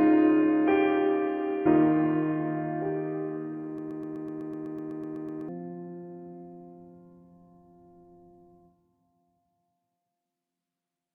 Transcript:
(no speech)